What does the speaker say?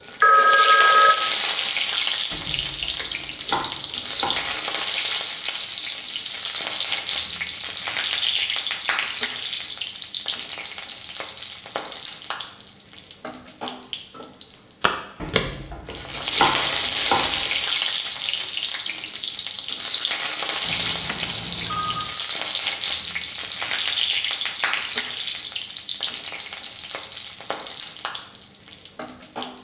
(no speech)